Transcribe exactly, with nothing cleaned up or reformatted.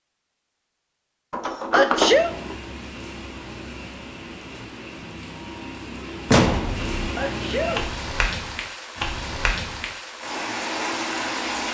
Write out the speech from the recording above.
Achoo! Achoo!